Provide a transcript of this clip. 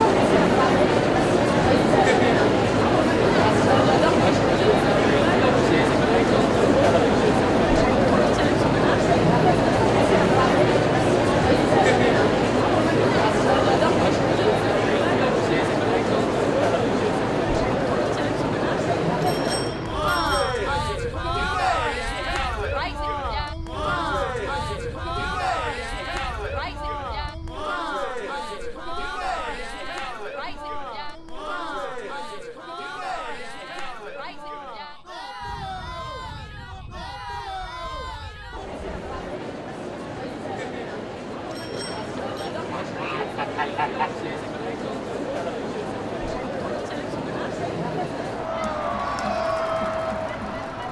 (no speech)